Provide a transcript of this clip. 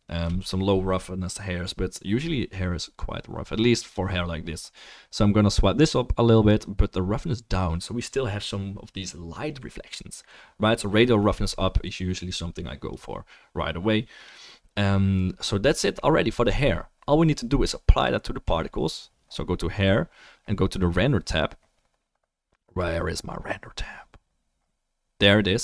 some low roughness hairs, but usually hair is quite rough, at least for hair like this. So I'm gonna swipe this up a little bit, but the roughness down, so we still have some of these light reflections, right? So radial roughness up is usually something I go for right away. So that's it already for the hair. All we need to do is apply that to the particles. So go to hair and go to the render tab. Where is my render tab? There it is.